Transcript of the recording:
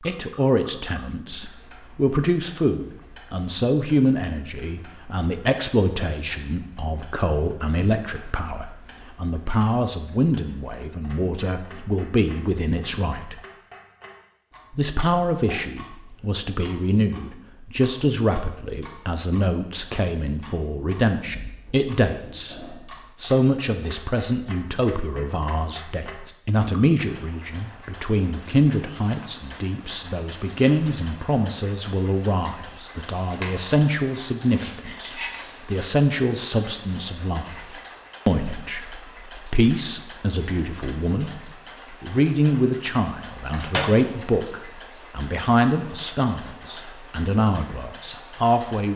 It or its tenants will produce food and so human energy and the exploitation of coal and electric power, and the powers of wind and wave and water will be within its right. This power of issue was to be renewed just as rapidly as the notes came in for redemption. It dates. So much of this present utopia of ours dates. In that immediate region, between kindred heights and deeps, those beginnings and promises will arise that are the essential significance, the essential substance of life. Coinage. Peace as a beautiful woman, reading with a child out of a great book, and behind them the stars and an hourglass halfway